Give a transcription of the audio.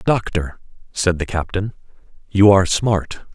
"Doctor," said the captain, "you are smart.